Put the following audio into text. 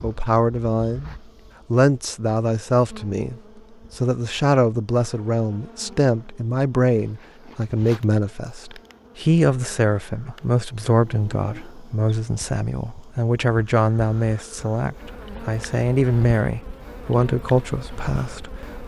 O power divine, lend'st thou thyself to me, so that the shadow of the blessed realm stamped in my brain I can make manifest. He of the seraphim, most absorbed in God, Moses and Samuel, and whichever John thou mayest select, I say, and even Mary, who unto Colchos passed,